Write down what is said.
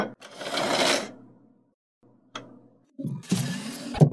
(no speech)